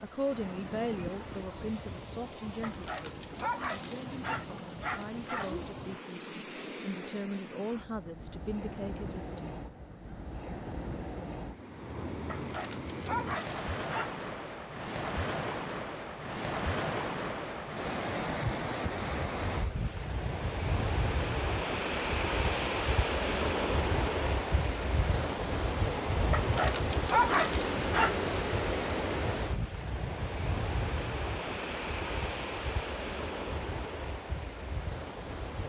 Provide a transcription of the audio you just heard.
Accordingly, Balliol, though a prince of a soft and gentle spirit, returned into Scotland highly provoked at this usage, and determined at all hazards to vindicate his liberty.